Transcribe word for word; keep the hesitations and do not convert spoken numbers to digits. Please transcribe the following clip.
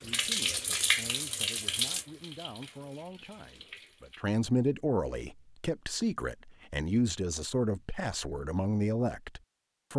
claims that it was not written down for a long time, but transmitted orally, kept secret, and used as a sort of password among the elect.